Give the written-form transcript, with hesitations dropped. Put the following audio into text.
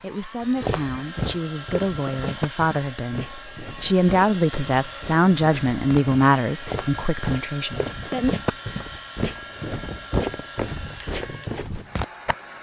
It was said in the town that she was as good a lawyer as her father had been. She undoubtedly possessed sound judgment in legal matters and quick penetration.